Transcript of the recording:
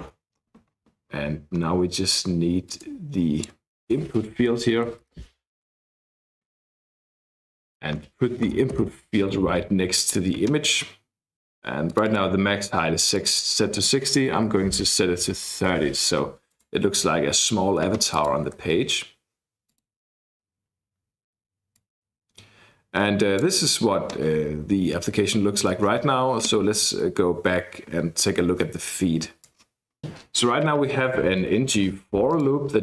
And now we just need the input field here. And put the input field right next to the image. And right now the max height is set to 60. I'm going to set it to 30. So it looks like a small avatar on the page. And this is what the application looks like right now. So let's go back and take a look at the feed. So right now we have an ng for loop that